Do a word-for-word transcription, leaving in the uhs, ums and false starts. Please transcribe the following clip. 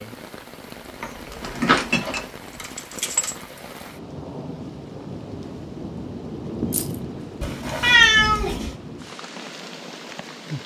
(no speech)